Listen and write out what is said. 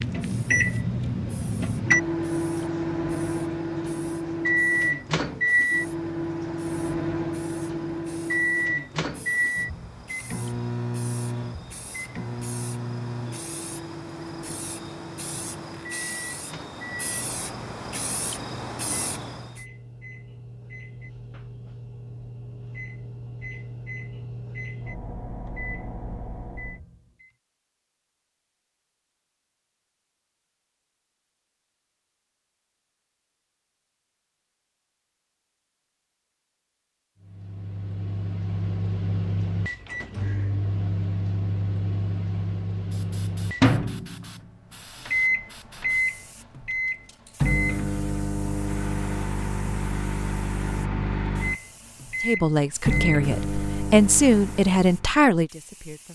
Table legs could carry it, and soon it had entirely disappeared from